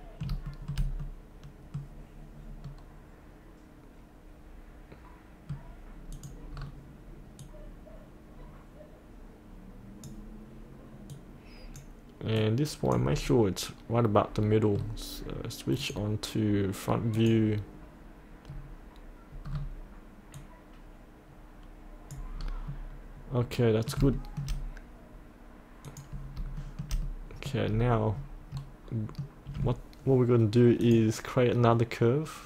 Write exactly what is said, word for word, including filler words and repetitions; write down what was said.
And this point, make sure it's right about the middle. So switch on to front view. Okay, that's good. Okay, now what what we're going to do is create another curve.